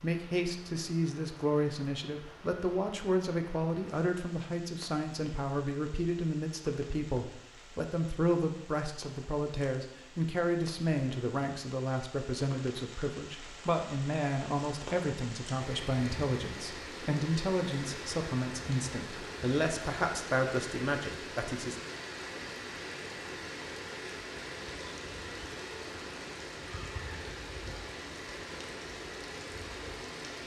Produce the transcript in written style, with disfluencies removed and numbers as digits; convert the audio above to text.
Make haste to seize this glorious initiative. Let the watchwords of equality uttered from the heights of science and power be repeated in the midst of the people. Let them thrill the breasts of the proletaires and carry dismay into the ranks of the last representatives of privilege. But in man, almost everything is accomplished by intelligence, and intelligence supplements instinct. Unless perhaps thou dost imagine that it is...